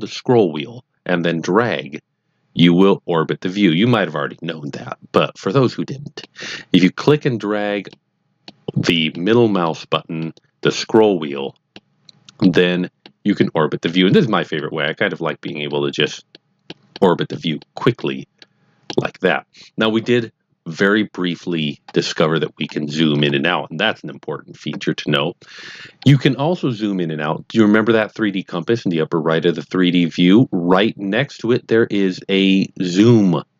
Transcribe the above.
the scroll wheel and then drag, you will orbit the view. You might have already known that, but for those who didn't, if you click and drag the middle mouse button, the scroll wheel, then you can orbit the view. And this is my favorite way. I kind of like being able to just orbit the view quickly like that. Now, we did very briefly discover that we can zoom in and out, and that's an important feature to know. You can also zoom in and out. Do you remember that 3D compass in the upper right of the 3D view? Right next to it, there is a zoom